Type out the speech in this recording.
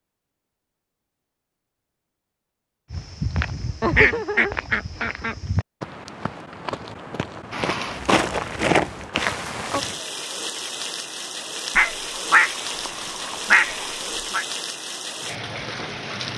(no speech)